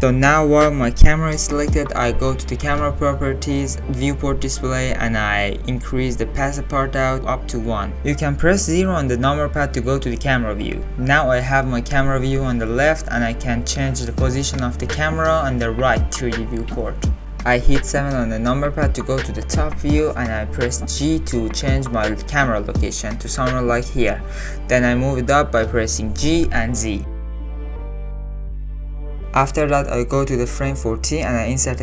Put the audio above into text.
So now while my camera is selected, I go to the camera properties, viewport display, and I increase the passive part out up to 1. You can press 0 on the number pad to go to the camera view. Now I have my camera view on the left and I can change the position of the camera on the right 3D viewport. I hit 7 on the number pad to go to the top view and I press G to change my camera location to somewhere like here. Then I move it up by pressing G and Z. After that I go to the frame 40 and I insert